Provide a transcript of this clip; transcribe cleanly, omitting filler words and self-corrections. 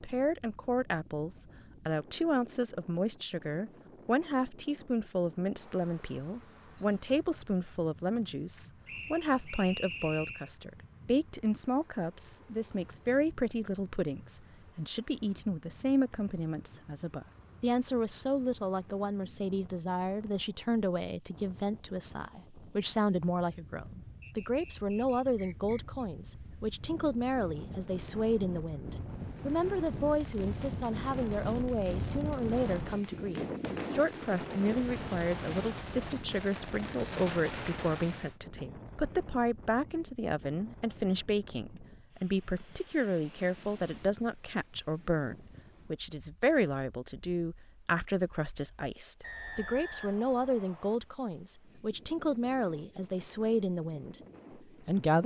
pared and cored apples, allow 2 ounces of moist sugar, 1/2 teaspoonful of minced lemon peel, 1 tablespoonful of lemon juice, 1/2 pint of boiled custard. Baked in small cups, this makes very pretty little puddings, and should be eaten with the same accompaniments as above. The answer was so little like the one Mercedes desired that she turned away to give vent to a sigh, which sounded more like a groan. The grapes were no other than gold coins, which tinkled merrily as they swayed in the wind. Remember that boys who insist on having their own way sooner or later come to grief. Short crust merely requires a little sifted sugar sprinkled over it before being sent to table. Put the pie back into the oven and finish baking, and be particularly careful that it does not catch or burn, which it is very liable to do after the crust is iced. The grapes were no other than gold coins, which tinkled merrily as they swayed in the wind. And gather